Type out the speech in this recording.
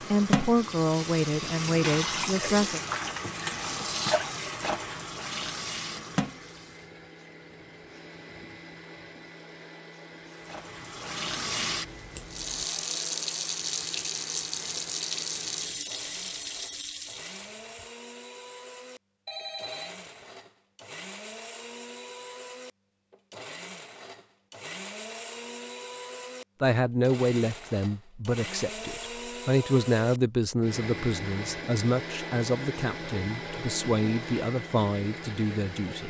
And the poor girl waited and waited with dressing. They had no way left them but accept it, and it was now the business of the prisoners as much as of the captain to persuade the other 5 to do their duty.